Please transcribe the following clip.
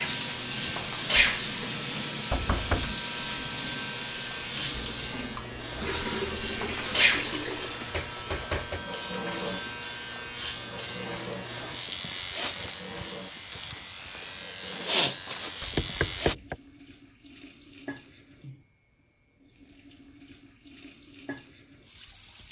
(no speech)